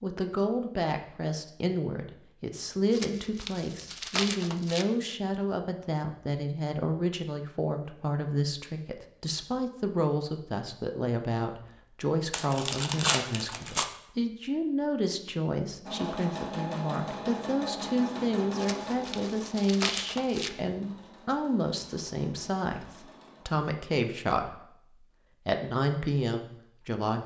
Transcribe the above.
With the gold back pressed inward, it slid into place, leaving no shadow of a doubt that it had originally formed part of this trinket. Despite the rolls of dust that lay about, Joyce crawled under and rescued it. "Did you notice, Joyce," she presently remarked, "that those two things are exactly the same shape and almost the same size?" Atomic Cave Shot at 9 p.m., July 1.